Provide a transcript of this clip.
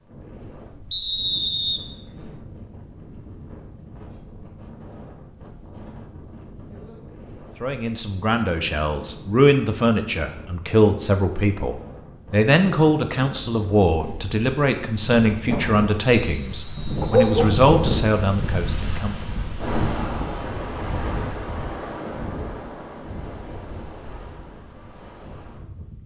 Throwing in some Grando shells ruined the furniture and killed several people. They then called a council of war to deliberate concerning future undertakings, when it was resolved to sail down the coast in company.